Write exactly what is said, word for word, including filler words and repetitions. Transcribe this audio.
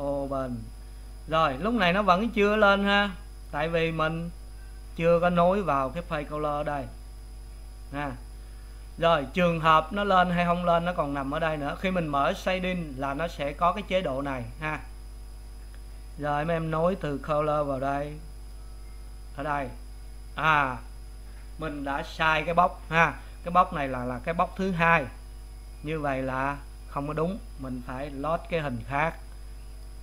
open. Rồi lúc này nó vẫn chưa lên ha, tại vì mình chưa có nối vào cái file caller đây ha. Rồi trường hợp nó lên hay không lên nó còn nằm ở đây nữa. Khi mình mở shading là nó sẽ có cái chế độ này ha. Rồi mấy em nối từ color vào đây. Ở đây à mình đã sai cái box ha. Cái box này là là cái box thứ hai, như vậy là không có đúng, mình phải load cái hình khác.